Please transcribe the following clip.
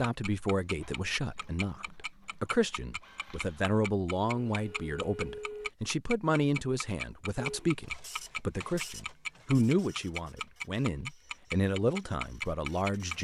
stopped before a gate that was shut and knocked. A Christian with a venerable long white beard opened it, and she put money into his hand without speaking. But the Christian, who knew what she wanted, went in, and in a little time brought a large